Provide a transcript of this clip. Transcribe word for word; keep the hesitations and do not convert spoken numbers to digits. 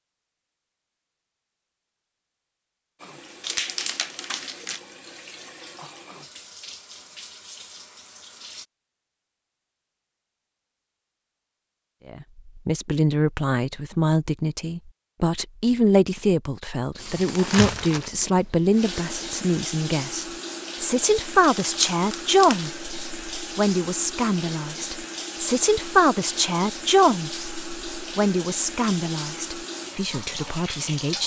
Dear, Miss Belinda replied with mild dignity. But even Lady Theobald felt that it would not do to slight Belinda Bassett's news and guess. "Sit in father's chair, John!" Wendy was scandalised. "Sit in father's chair, John!" Wendy was scandalised. Official to the parties engaged